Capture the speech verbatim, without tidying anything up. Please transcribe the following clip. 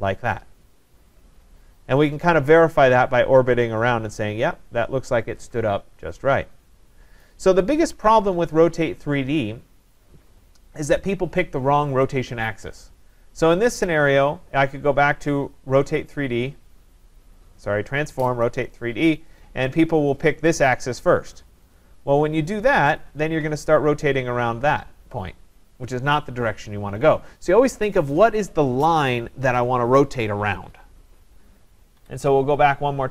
like that. And we can kind of verify that by orbiting around and saying, yep, that looks like it stood up just right. So the biggest problem with Rotate three D is that people pick the wrong rotation axis. So in this scenario, I could go back to Rotate three D, sorry, Transform, Rotate three D, and people will pick this axis first. Well, when you do that, then you're going to start rotating around that point, which is not the direction you want to go. So you always think of what is the line that I want to rotate around. And so we'll go back one more